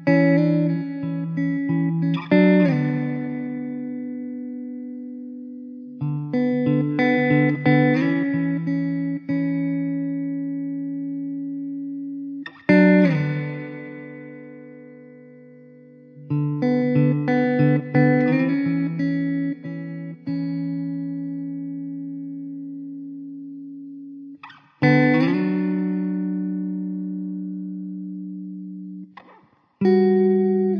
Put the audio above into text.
(no speech)